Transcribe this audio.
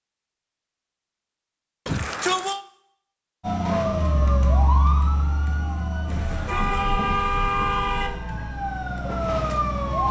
(no speech)